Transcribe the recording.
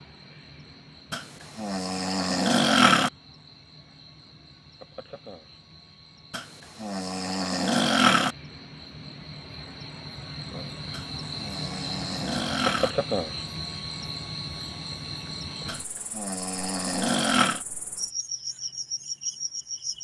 (no speech)